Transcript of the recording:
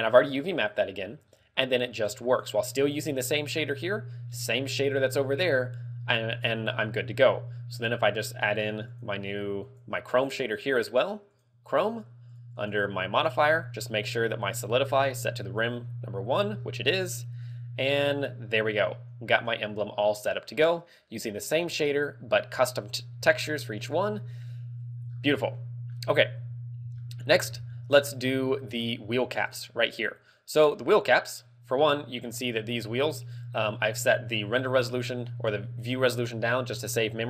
And I've already UV mapped that again, and then it just works while still using the same shader here, same shader that's over there, and I'm good to go. So then if I just add in my chrome shader here as well, chrome, under my modifier, just make sure that my solidify is set to the rim number 1, which it is, and there we go. Got my emblem all set up to go, using the same shader, but custom textures for each one. Beautiful. Okay, next, let's do the wheel caps right here. So the wheel caps, for one, you can see that these wheels, I've set the render resolution or the view resolution down just to save memory.